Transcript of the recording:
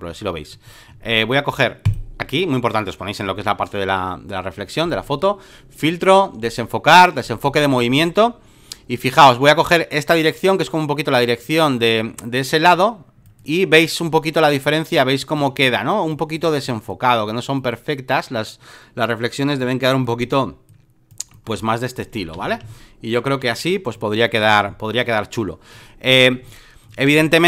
pero así lo veis. Voy a coger aquí, muy importante, os ponéis en lo que es la parte de la reflexión, de la foto. Filtro, desenfocar, desenfoque de movimiento. Y fijaos, voy a coger esta dirección, que es como un poquito la dirección de ese lado. Y veis un poquito la diferencia, veis cómo queda, ¿no? Un poquito desenfocado, que no son perfectas. Las reflexiones deben quedar un poquito, pues más de este estilo, ¿vale? Y yo creo que así, pues podría quedar chulo. Evidentemente